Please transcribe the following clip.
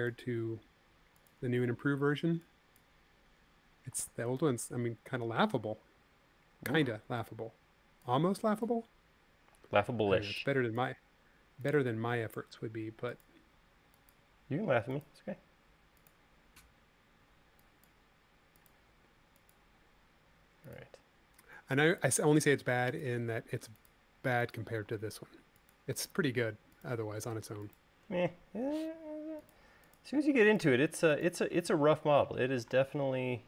compared to the new and improved version. It's the old one's, I mean, kind of laughable. Laughable. Almost laughable. Laughable-ish. Better than my efforts would be, but you can laugh at me. It's okay. All right. And I only say it's bad in that it's bad compared to this one. It's pretty good otherwise on its own. As soon as you get into it, it's a rough model. It is definitely